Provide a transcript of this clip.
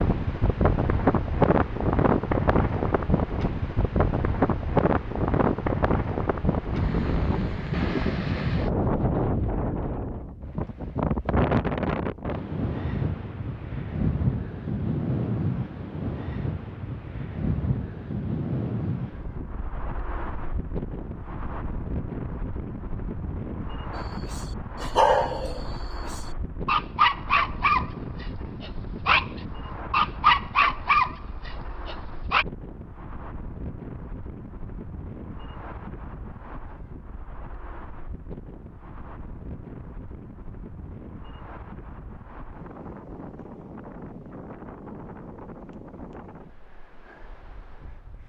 (no speech)